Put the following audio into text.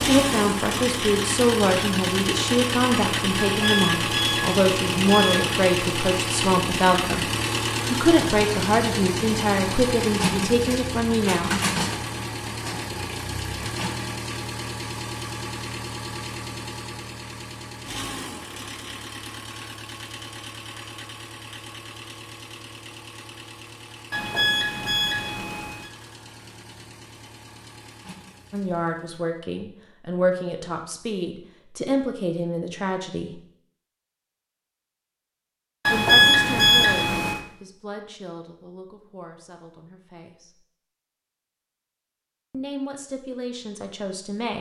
She had found Freckles' food so large and heavy that she had gone back and taken them on, although she was mortally afraid to approach the swamp without them. You couldn't break her heart of me to tire quicker than to be taking it from me now. Yard was working, and working at top speed, to implicate him in the tragedy. When Freckles turned her over, his blood chilled, the look of horror settled on her face. Name what stipulations I chose to make.